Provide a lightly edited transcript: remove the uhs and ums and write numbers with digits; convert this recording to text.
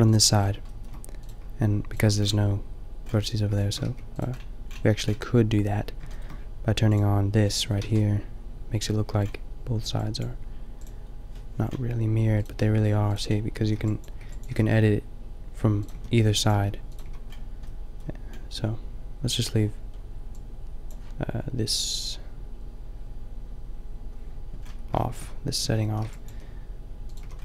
on this side, and because there's no vertices over there, so we actually could do that by turning on this right here. Makes it look like both sides are not really mirrored, but they really are. See, because you can edit it from either side. So let's just leave this off, this setting off.